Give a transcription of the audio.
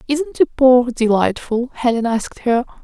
"Isn't the pork delightful?" Helen asked her.